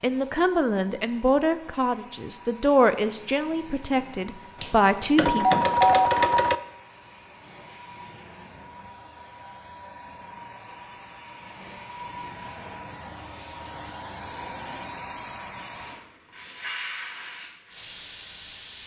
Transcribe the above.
In the Cumberland and border cottages, the door is generally protected by two people.